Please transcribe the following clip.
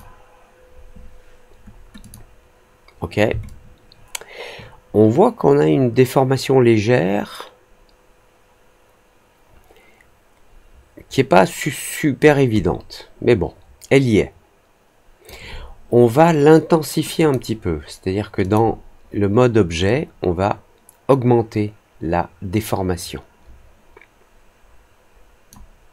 Ok. On voit qu'on a une déformation légère qui n'est pas super évidente. Mais bon, elle y est. On va l'intensifier un petit peu. C'est-à-dire que dans le mode objet, on va augmenter la déformation.